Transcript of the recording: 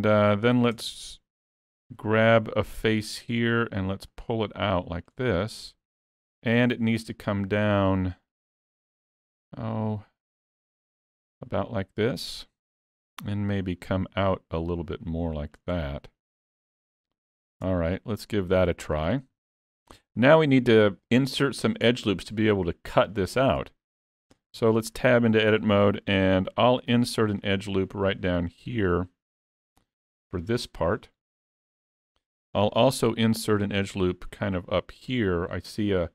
Then let's grab a face here and let's pull it out like this. And it needs to come down, about like this. And maybe come out a little bit more like that. All right, let's give that a try. Now we need to insert some edge loops to be able to cut this out. So let's tab into edit mode, and I'll insert an edge loop right down here for this part. I'll also insert an edge loop kind of up here. I see a